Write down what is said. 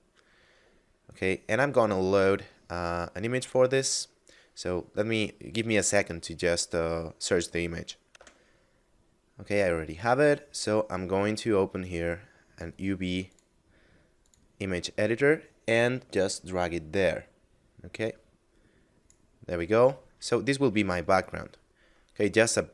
Okay, and I'm gonna load an image for this. So give me a second to just search the image. Okay, I already have it. So I'm going to open here an UV image editor and just drag it there. Okay, there we go. So this will be my background. Okay, just a